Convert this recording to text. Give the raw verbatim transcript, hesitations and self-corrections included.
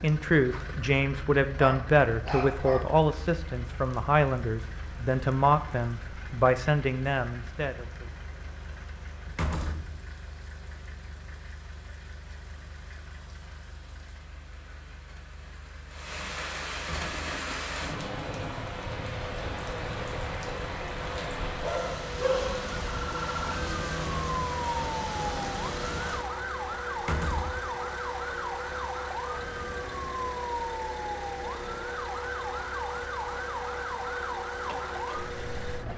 In truth, James would have done better to withhold all assistance from the Highlanders than to mock them by sending them instead of the